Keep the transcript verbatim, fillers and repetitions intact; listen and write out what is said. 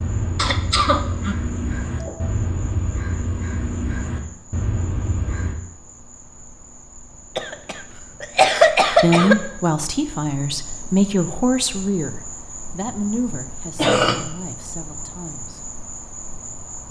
Then, whilst he fires, make your horse rear. That maneuver has saved my life several times.